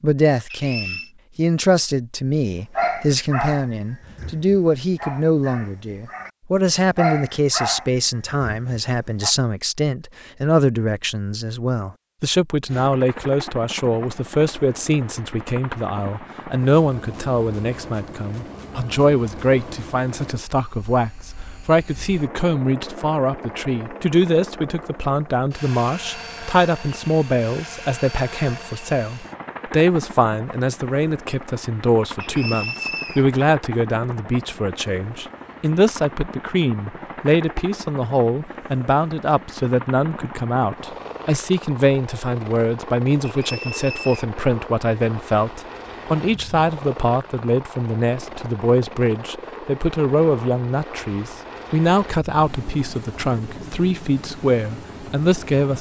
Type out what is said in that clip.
But death came. He entrusted to me, his companion, to do what he could no longer do. What has happened in the case of space and time has happened to some extent in other directions as well. The ship which now lay close to our shore was the first we had seen since we came to the isle, and no one could tell when the next might come. Our joy was great to find such a stock of wax, for I could see the comb reached far up the tree. To do this, we took the plant down to the marsh, tied up in small bales, as they pack hemp for sale. The day was fine, and as the rain had kept us indoors for 2 months, we were glad to go down to the beach for a change. In this I put the cream, laid a piece on the hole, and bound it up so that none could come out. I seek in vain to find words by means of which I can set forth in print what I then felt. On each side of the path that led from the nest to the boys' bridge, they put a row of young nut trees. We now cut out a piece of the trunk, 3 feet square, and this gave us